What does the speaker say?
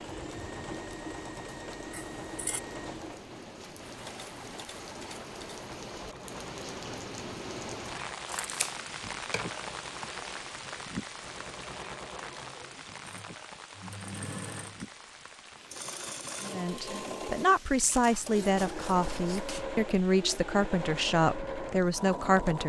But not precisely that of coffee. Here can reach the carpenter shop. There was no carpenter